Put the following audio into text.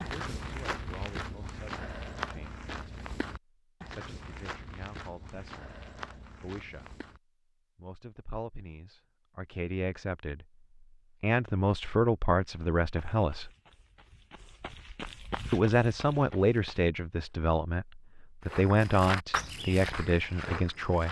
such as the district now called Thessaly, Boeotia. Most of the Peloponnese, Arcadia excepted, and the most fertile parts of the rest of Hellas. It was at a somewhat later stage of this development that they went on to the expedition against Troy.